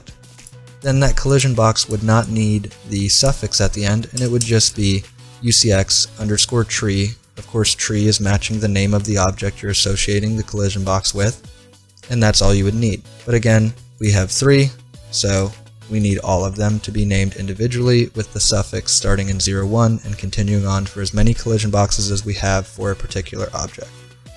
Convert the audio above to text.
then that collision box would not need the suffix at the end, and it would just be UCX_tree. Of course, tree is matching the name of the object you're associating the collision box with, and that's all you would need. But again, we have 3, so we need all of them to be named individually with the suffix starting in 01 and continuing on for as many collision boxes as we have for a particular object.